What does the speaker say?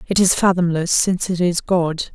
It is fathomless, since it is God.